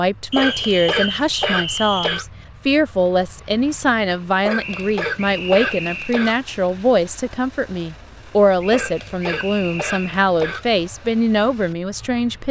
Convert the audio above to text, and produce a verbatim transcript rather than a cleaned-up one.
wiped my tears and hushed my sobs, fearful lest any sign of violent grief might waken a preternatural voice to comfort me, or elicit from the gloom some hallowed face bending over me with strange pity.